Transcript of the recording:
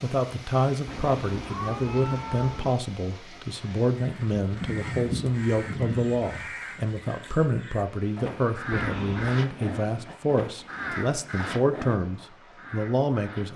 Without the ties of property, it never would have been possible to subordinate men to the wholesome yoke of the law, and without permanent property, the earth would have remained a vast forest. Less than 4 terms, the lawmakers